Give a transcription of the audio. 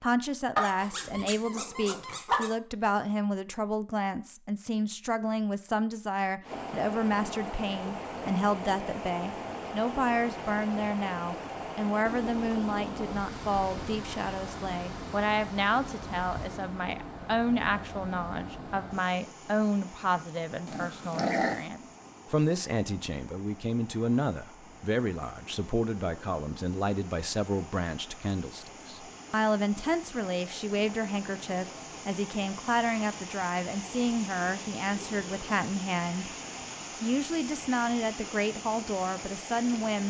Conscious at last, and able to speak, he looked about him with a troubled glance, and seemed struggling with some desire that overmastered pain and held death at bay. No fires burned there now, and wherever the moonlight did not fall, deep shadows lay. What I have now to tell is of my own actual knowledge, of my own positive and personal experience. From this antechamber we came into another, very large, supported by columns and lighted by several branched candlesticks. With a smile of intense relief, she waved her handkerchief as he came clattering up the drive, and seeing her, he answered with hat in hand. He usually dismounted at the great hall door, but a sudden whim